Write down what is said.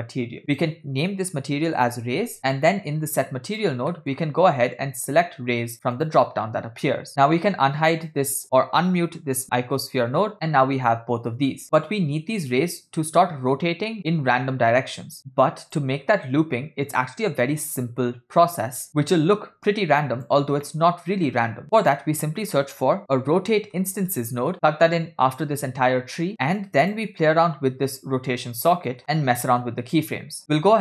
material. We can name this material as raise, and then in the set material node, we can go ahead and select raise from the dropdown that appears. Now we can unhide this or unmute this icosphere node, and now we have both of these. But we need these rays to start rotating in random directions. But to make that looping, it's actually a very simple process, which will look pretty random, although it's not really random. For that, we simply search for a rotate instances node, plug that in after this entire tree, and then we play around with this rotation socket and mess around with the keyframes. We'll go